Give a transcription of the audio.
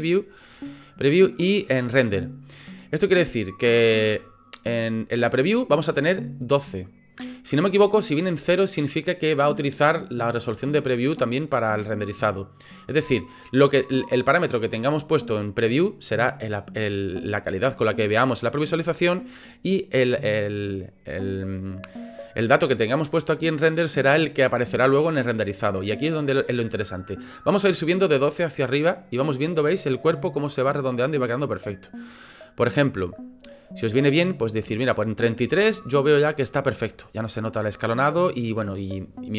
preview y en render. Esto quiere decir que en la preview vamos a tener 12. Si no me equivoco, si viene en 0 significa que va a utilizar la resolución de preview también para el renderizado. Es decir, el parámetro que tengamos puesto en preview será la calidad con la que veamos la previsualización, y el dato que tengamos puesto aquí en render será el que aparecerá luego en el renderizado. Y aquí es donde es lo interesante. Vamos a ir subiendo de 12 hacia arriba y vamos viendo, ¿veis? El cuerpo cómo se va redondeando y va quedando perfecto. Por ejemplo, si os viene bien, pues decir, mira, pues en 33 yo veo ya que está perfecto. Ya no se nota el escalonado y bueno, y mi